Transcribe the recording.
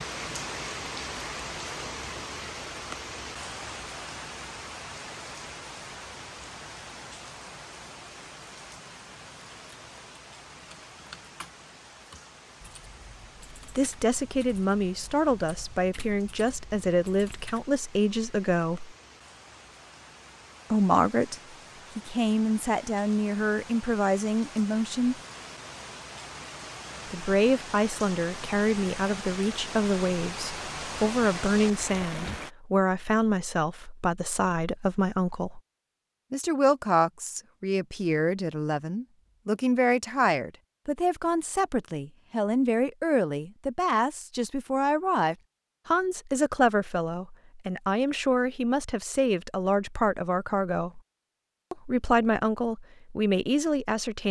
This desiccated mummy startled us by appearing just as it had lived countless ages ago. "Oh, Margaret." He came and sat down near her, improvising in motion. The brave Icelander carried me out of the reach of the waves, over a burning sand, where I found myself by the side of my uncle. Mr. Wilcox reappeared at 11, looking very tired. "But they have gone separately. Helen very early, the baths just before I arrived." Hans is a clever fellow, and I am sure he must have saved a large part of our cargo. "Replied my uncle, "we may easily ascertain